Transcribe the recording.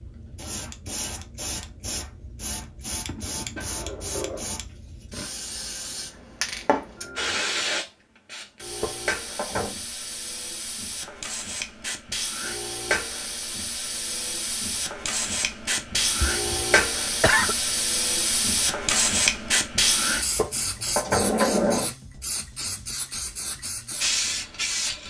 (no speech)